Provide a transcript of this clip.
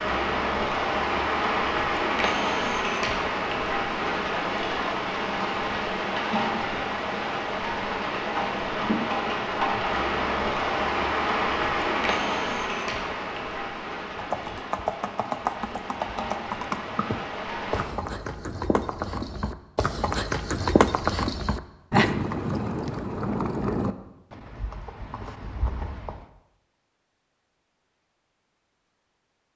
(no speech)